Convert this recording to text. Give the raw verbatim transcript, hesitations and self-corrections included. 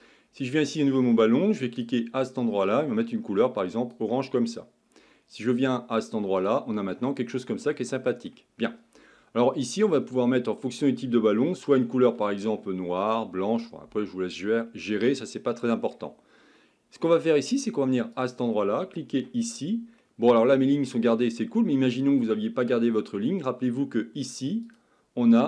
Si je viens ici à nouveau mon ballon, je vais cliquer à cet endroit-là, il va mettre une couleur par exemple orange comme ça. Si je viens à cet endroit-là, on a maintenant quelque chose comme ça qui est sympathique. Bien. Alors ici, on va pouvoir mettre en fonction du type de ballon, soit une couleur par exemple noire, blanche, enfin, après je vous laisse gérer, ça c'est pas très important. Ce qu'on va faire ici, c'est qu'on va venir à cet endroit-là, cliquer ici. Bon alors là mes lignes sont gardées, c'est cool, mais imaginons que vous n'aviez pas gardé votre ligne. Rappelez-vous que ici, on a